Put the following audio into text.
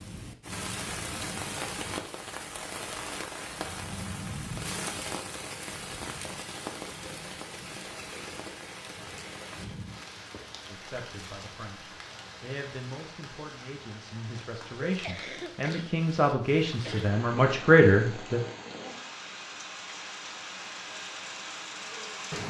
Accepted by the French. They have been most important agents in his restoration, and the king's obligations to them are much greater than